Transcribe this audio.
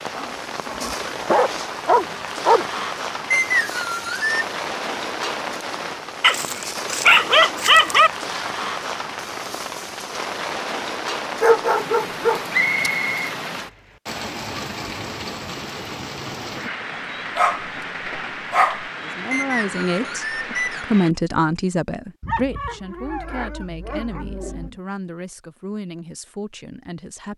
It, commented Aunt Isabel. Rich and won't care to make enemies and to run the risk of ruining his fortune and his happiness.